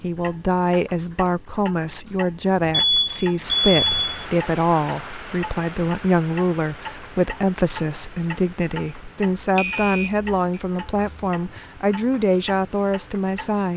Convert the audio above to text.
He will die as Bar-Comus, your Jeddak, sees fit, if at all," replied the young ruler, with emphasis and dignity. Lifting Sabdan headlong from the platform, I drew Dejah Thoris to my side.